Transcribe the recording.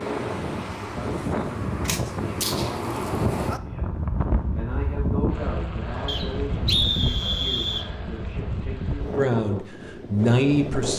Around 90%